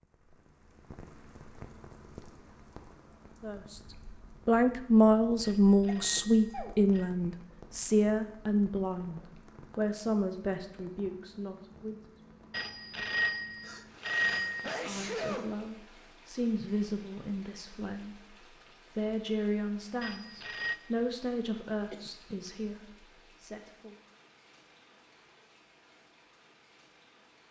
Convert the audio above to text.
First, blank miles of moor sweep inland, sere and blind, where summer's best rebukes not winter's one. Eyes of love seems visible in this flame. There Geryon stands, no stage of earth's is here set forth.